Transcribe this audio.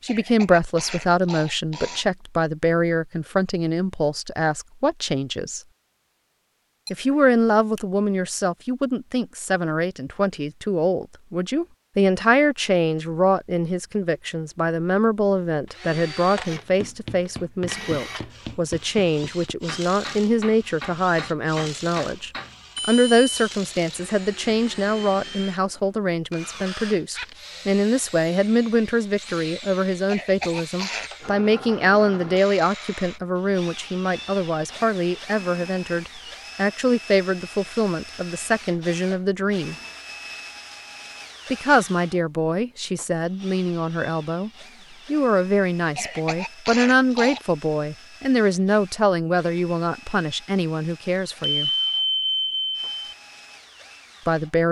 She became breathless without emotion, but checked by the barrier confronting an impulse to ask, "What changes?" "If you were in love with a woman yourself, you wouldn't think 7 or 8 and 20 too old, would you?" The entire change wrought in his convictions by the memorable event that had brought him face to face with Miss Gwilt was a change which it was not in his nature to hide from Ellen's knowledge. Under those circumstances had the change now wrought in the household arrangements been produced, and in this way had Midwinter's victory over his own fatalism, by making Alan the daily occupant of a room which he might otherwise hardly ever have entered, actually favored the fulfillment of the second vision of the dream. "Because, my dear boy," she said, leaning on her elbow, "you are a very nice boy, but an ungrateful boy, and there is no telling whether you will not punish anyone who cares for you." By the